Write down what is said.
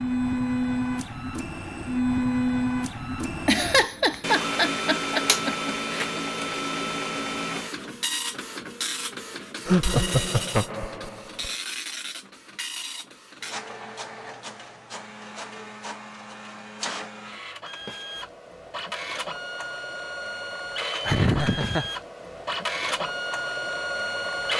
(no speech)